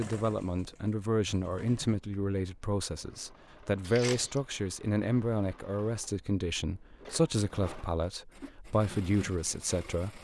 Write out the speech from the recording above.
The development and reversion are intimately related processes that various structures in an embryonic or arrested condition, such as a cleft palate, bifid uterus, etc.,